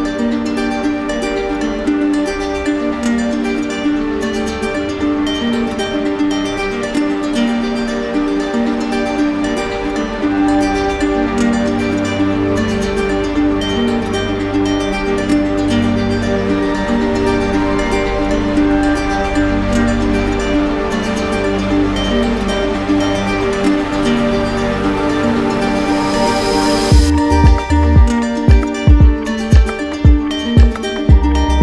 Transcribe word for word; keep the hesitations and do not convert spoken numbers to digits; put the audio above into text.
(no speech)